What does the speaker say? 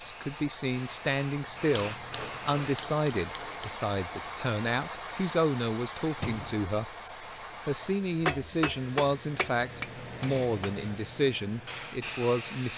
could be seen standing still, undecided beside this turnout whose owner was talking to her. Her seeming indecision was, in fact, more than indecision. It was